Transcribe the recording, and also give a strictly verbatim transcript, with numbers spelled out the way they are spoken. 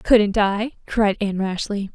Couldn't I? Cried Anne rashly.